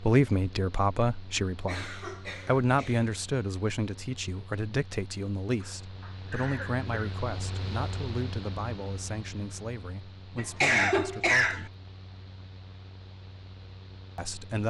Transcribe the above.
"Believe me, dear Papa," she replied, "I would not be understood as wishing to teach you or to dictate to you in the least, but only grant my request not to allude to the Bible as sanctioning slavery when speaking with Mr. Thornton." And